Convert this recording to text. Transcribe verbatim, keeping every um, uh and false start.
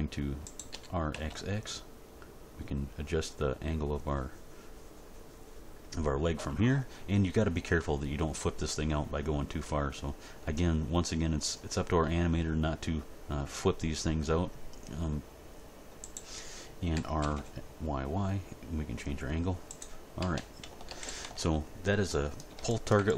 to R X X. We can adjust the angle of our of our leg from here, and you got to be careful that you don't flip this thing out by going too far. So again, once again, it's it's up to our animator not to uh, flip these things out. Um, and R Y Y, we can change our angle. All right, so that is a pull target